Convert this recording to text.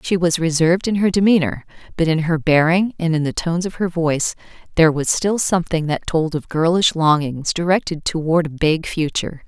She was reserved in her demeanor, but in her bearing and in the tones of her voice, there was still something that told of girlish longings directed toward a vague future.